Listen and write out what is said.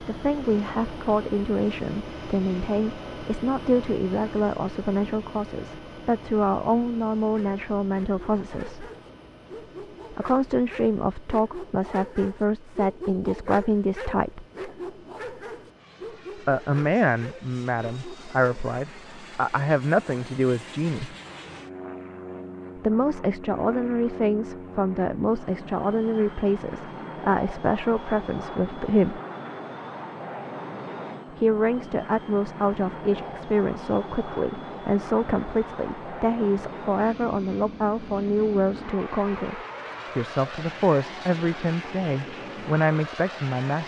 The thing we have called intuition, they maintain, is not due to irregular or supernatural causes, but to our own normal natural mental processes. A constant stream of talk must have been first set in describing this type. A man, madam, I replied. I have nothing to do with genii. The most extraordinary things from the most extraordinary places are a special preference with him. He wrings the utmost out of each experience so quickly and so completely that he is forever on the lookout for new worlds to conquer. Yourself to the forest every 10th day, when I'm expecting my master.